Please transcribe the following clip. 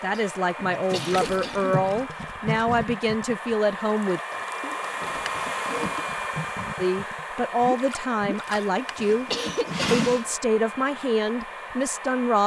That is like my old lover, Earl. Now I begin to feel at home with thee, but all the time I liked you. Fabled state of my hand, Miss Dunross.